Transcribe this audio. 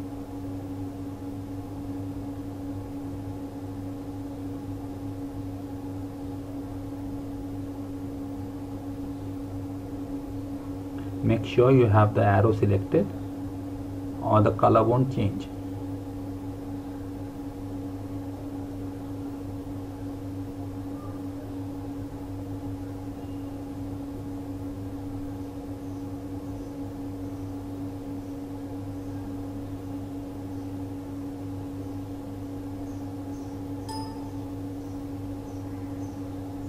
Make sure you have the arrow selected or the color won't change.